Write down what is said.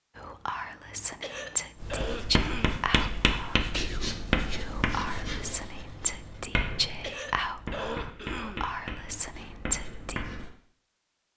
You are listening to DJ Outlaw. You are listening to DJ Outlaw. You are listening to